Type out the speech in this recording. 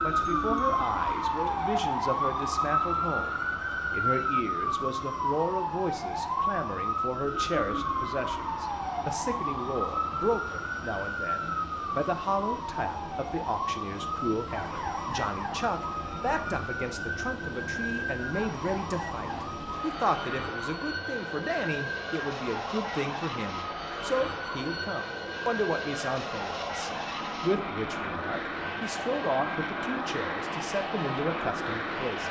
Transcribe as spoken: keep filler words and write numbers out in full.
But before her eyes were visions of her dismantled home, in her ears was the roar of voices clamoring for her cherished possessions, a sickening roar broken, now and then, by the hollow tap of the auctioneer's cruel hammer. Johnny Chuck backed up against the trunk of a tree and made ready to fight. He thought that if it was a good thing for Danny, it would be a good thing for him. So he had come. "Wonder what me sound funny?" he said, with which remark he strode off with the two chairs to set them in their accustomed places.